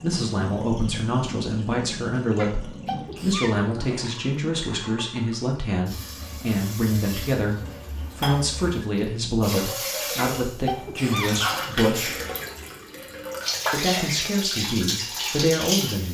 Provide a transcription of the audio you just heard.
Mrs. Lamel opens her nostrils and bites her underlip. Mr. Lamel takes his gingerous whiskers in his left hand and, bringing them together, frowns furtively at his beloved, out of a thick, gingerous bush. But that can scarcely be, for they are older than